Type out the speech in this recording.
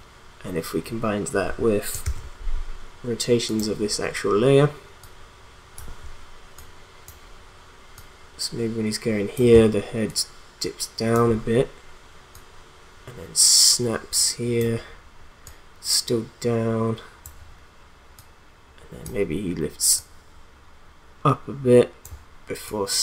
And if we combined that with rotations of this actual layer, so maybe when he's going here, the head dips down a bit and then snaps here, still down, and then maybe he lifts up a bit before